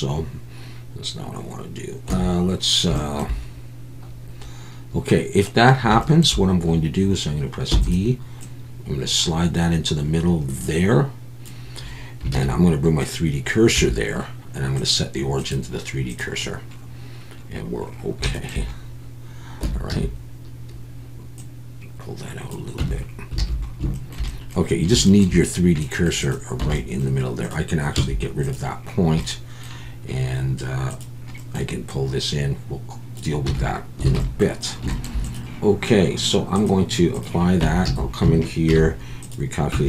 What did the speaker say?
So that's not what I want to do. Let's okay, if that happens, what I'm going to do is I'm going to press E. I'm going to slide that into the middle there, and I'm going to bring my 3D cursor there, and I'm going to set the origin to the 3D cursor, and we're okay. All right, pull that out a little bit. Okay, you just need your 3D cursor right in the middle there. I can actually get rid of that point, and I can pull this in. We'll deal with that in a bit. Okay, so I'm going to apply that. I'll come in here, recalculate